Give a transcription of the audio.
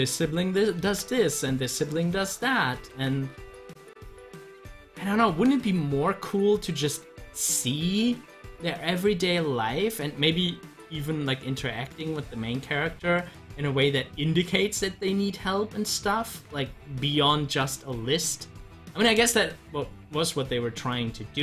this sibling does this, and this sibling does that, and I don't know, wouldn't it be more cool to just see their everyday life and maybe even like interacting with the main character in a way that indicates that they need help and stuff, like beyond just a list? I mean, I guess that was what they were trying to do.